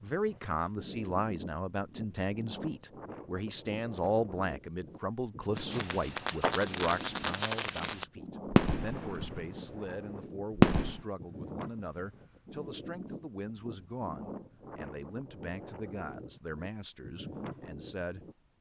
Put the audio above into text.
Very calm the sea lies now about Tintaggon's feet, where he stands all black amid crumbled cliffs of white with red rocks piled about his feet. Then for a space Slid and the four wolves struggled with one another till the strength of the winds was gone, and they limped back to the gods, their masters, and said,